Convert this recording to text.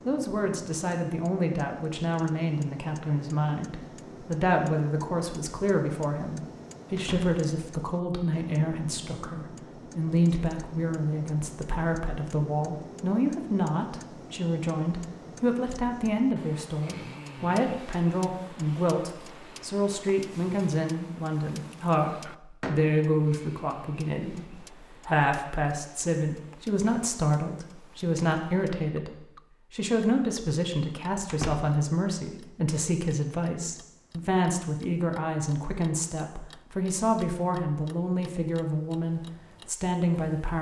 Those words decided the only doubt which now remained in the captain's mind, the doubt whether the course was clear before him. He shivered as if the cold night air had struck her, and leaned back wearily against the parapet of the wall. "No, you have not," she rejoined. "You have left out the end of your story. Wyatt, Pendrell, and Gwilt, Searle Street, Lincoln's Inn, London." "Hark, there goes the clock again. 7:30. She was not startled. She was not irritated. She showed no disposition to cast herself on his mercy and to seek his advice. Advanced with eager eyes and quickened step, for he saw before him the lonely figure of a woman standing by the